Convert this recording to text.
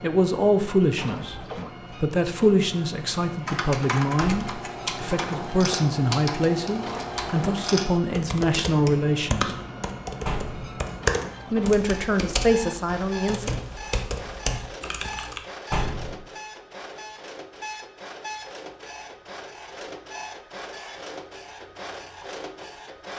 It was all foolishness, but that foolishness excited the public mind, affected persons in high places, and touched upon international relations. Midwinter turned his face aside on the instant.